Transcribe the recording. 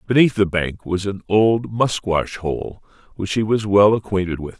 Beneath the bank was an old musquash hole, which he was well acquainted with.